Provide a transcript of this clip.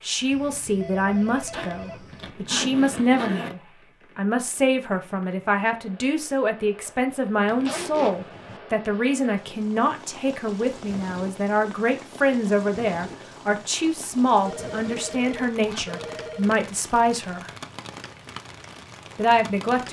She will see that I must go, but she must never know. I must save her from it if I have to do so at the expense of my own soul. That the reason I cannot take her with me now is that our great friends over there are too small to understand her nature and might despise her. That I have neglected